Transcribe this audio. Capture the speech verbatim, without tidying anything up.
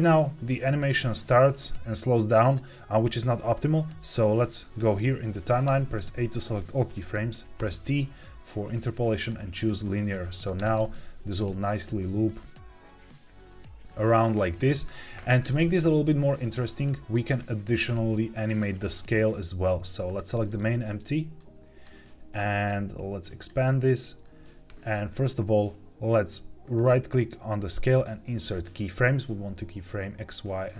Now the animation starts and slows down, uh, which is not optimal. So let's go here in the timeline, press A to select all keyframes, press T for interpolation and choose linear. So now this will nicely loop around like this. And to make this a little bit more interesting, we can additionally animate the scale as well. So let's select the main empty and let's expand this. And first of all, let's right click on the scale and insert keyframes. We want to keyframe X, Y,